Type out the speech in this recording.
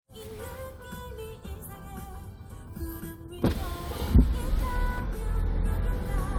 (no speech)